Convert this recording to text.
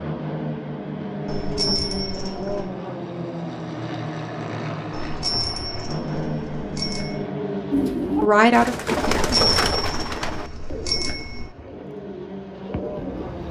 Right out of